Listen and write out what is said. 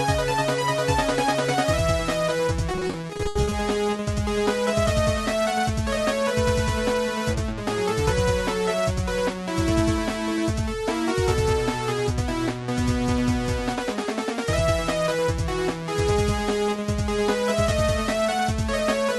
(no speech)